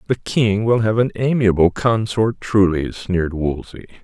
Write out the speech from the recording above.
The king will have an amiable consort truly, sneered Wolsey.